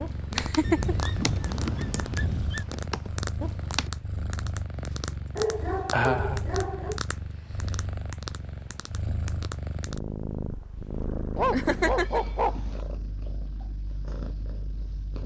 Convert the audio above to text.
Uh,